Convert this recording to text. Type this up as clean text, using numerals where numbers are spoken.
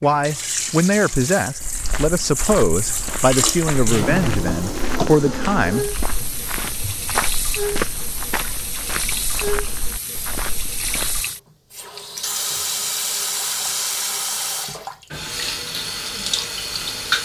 Why, when they are possessed, let us suppose, by the feeling of revenge then, for the time,